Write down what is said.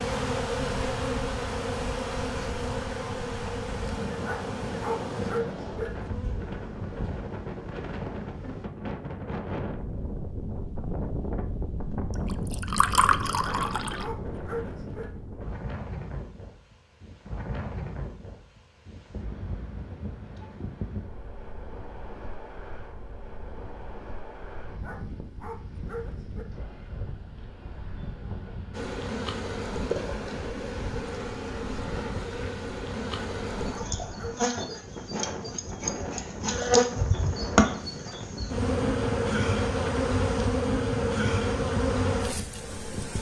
(no speech)